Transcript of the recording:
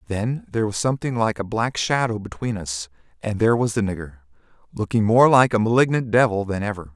Then there was something like a black shadow between us, and there was the nigger, looking more like a malignant devil than ever.